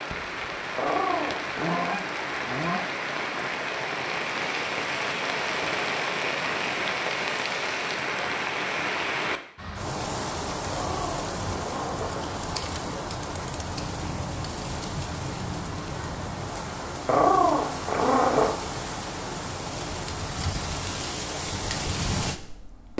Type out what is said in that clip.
(no speech)